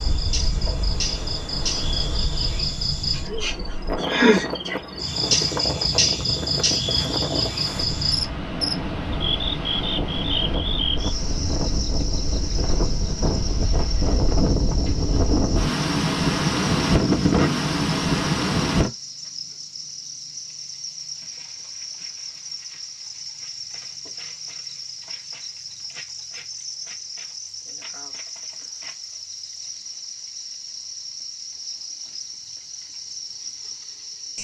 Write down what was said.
(no speech)